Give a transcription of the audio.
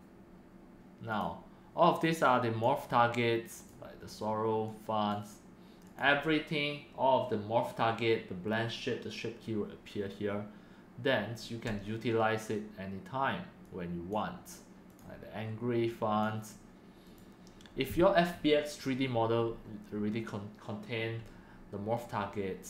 Now, all of these are the morph targets, like the Sorrow, Funds, everything, all of the morph target, the blend shape, the shape key will appear here. Then you can utilize it anytime when you want, like the Angry Funds. If your FBX 3D model already contain the morph targets,